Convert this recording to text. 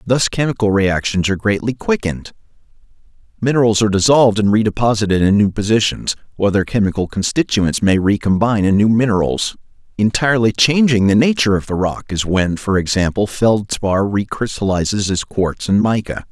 Thus, chemical reactions are greatly quickened. Minerals are dissolved and redeposited in new positions, while their chemical constituents may recombine in new minerals. Entirely changing the nature of the rock is when, for example, feldspar recrystallizes as quartz and mica.